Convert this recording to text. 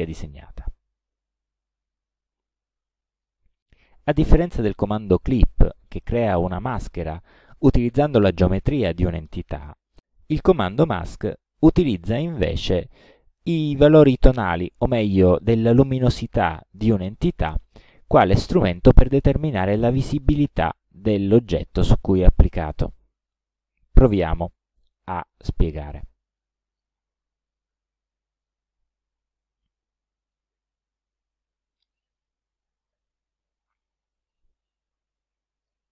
disegnata. A differenza del comando clip, che crea una maschera utilizzando la geometria di un'entità, il comando mask utilizza invece i valori tonali, o meglio della luminosità di un'entità, quale strumento per determinare la visibilità dell'oggetto su cui è applicato. Proviamo a spiegare.